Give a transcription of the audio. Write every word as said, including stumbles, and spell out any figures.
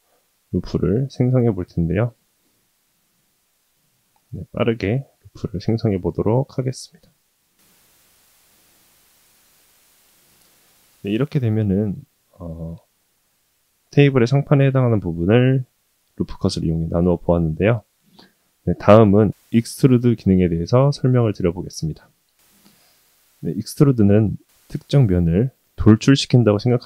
루프를 생성해 볼 텐데요. 네, 빠르게 루프를 생성해 보도록 하겠습니다. 네, 이렇게 되면은 어, 테이블의 상판에 해당하는 부분을 루프컷을 이용해 나누어 보았는데요. 네, 다음은 익스트루드 기능에 대해서 설명을 드려보겠습니다. 네, 익스트루드는 특정 면을 돌출시킨다고 생각하시면